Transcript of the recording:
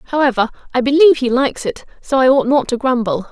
However, I believe he likes it, so I ought not to grumble.